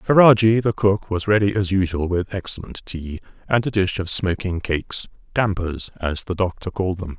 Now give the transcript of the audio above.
Faraji, the cook, was ready as usual with excellent tea and a dish of smoking cakes, dampers, as the doctor called them.